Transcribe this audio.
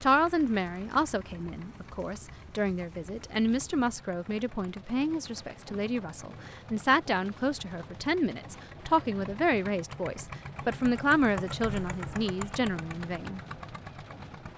Charles and Mary also came in, of course, during their visit, and Mr Musgrove made a point of paying his respects to Lady Russell, and sat down close to her for 10 minutes, talking with a very raised voice, but from the clamour of the children on his knees, generally in vain.